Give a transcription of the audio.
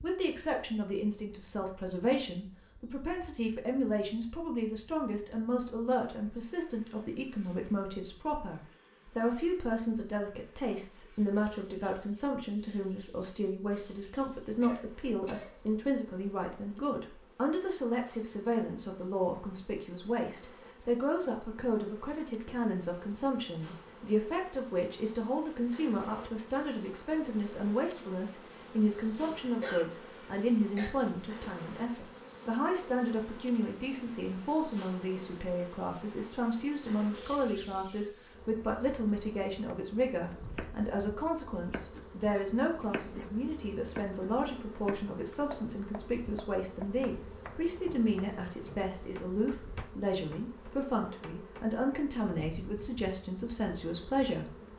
With the exception of the instinct of self preservation, the propensity for emulation is probably the strongest and most alert and persistent of the economic motives proper. There are few persons of delicate tastes in the matter of devout consumption to whom this austerely wasteful discomfort does not appeal as intrinsically right and good. Under the selective surveillance of the law of conspicuous waste, there grows up a code of accredited canons of consumption, the effect of which is to hold the consumer up to a standard of expensiveness and wastefulness in his consumption of goods and in his employment of time and effort. The high standard of pecuniary decency in force among these superior classes is transfused among the scholarly classes with but little mitigation of its rigor, and as a consequence there is no class of the community that spends a larger proportion of its substance in conspicuous waste than these. Priestly demeanor at its best is aloof, leisurely, perfunctory, and uncontaminated with suggestions of sensuous pleasure.